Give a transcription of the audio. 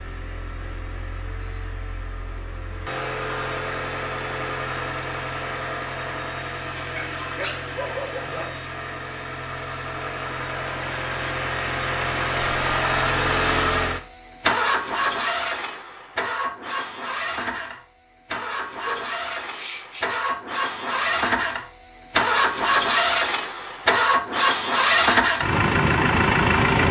(no speech)